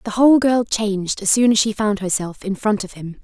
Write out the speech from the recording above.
The whole girl changed as soon as she found herself in front of him.